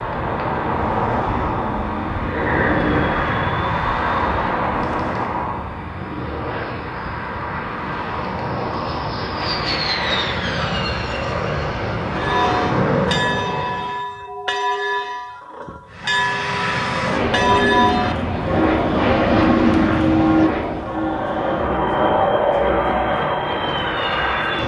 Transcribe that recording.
(no speech)